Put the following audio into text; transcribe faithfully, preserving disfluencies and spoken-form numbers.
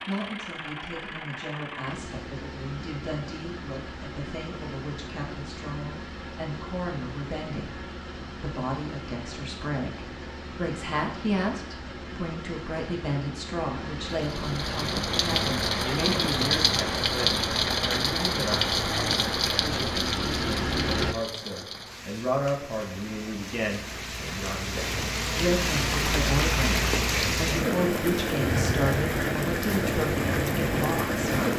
Not until we'd taken in the general aspect of the room did Dundee look at the thing over which Captain Stromer and the coroner were bending, the body of Dexter Sprague. Blake's hat? He asked, pointing to a brightly banded straw which lay upon the top of the cabinet. It may be weird, but I'd rather our pardon when we meet again, and not again. Blake answered the boyfriend, but before the breach game started, I looked at the trophy to get lost.